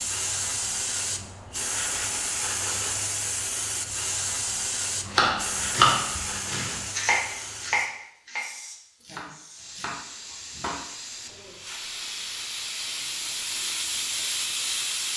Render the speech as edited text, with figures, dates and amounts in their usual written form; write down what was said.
(no speech)